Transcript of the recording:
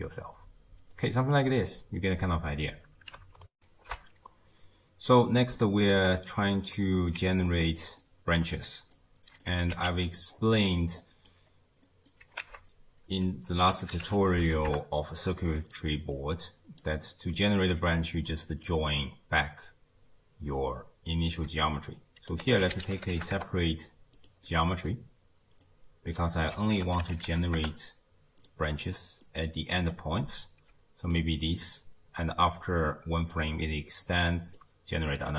yourself. Okay, something like this, you get a kind of idea. So next we're trying to generate branches, and I've explained in the last tutorial of a circuitry board that to generate a branch you just join back your initial geometry. So here let's take a separate geometry because I only want to generate branches at the end points. So maybe this, and after one frame it extends, generate another